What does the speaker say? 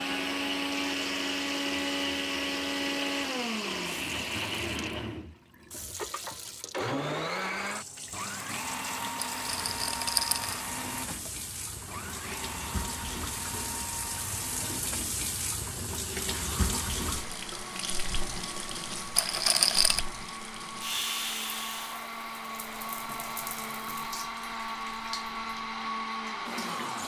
(no speech)